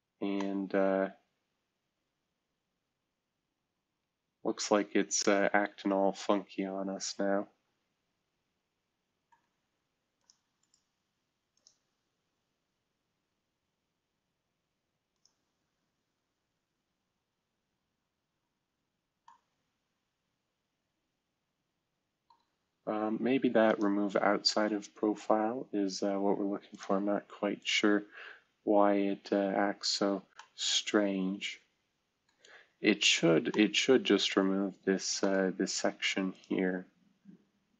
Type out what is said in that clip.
and looks like it's acting all funky on us now. Maybe that remove outside of profile is what we're looking for. I'm not quite sure why it acts so strange. It should just remove this this section here.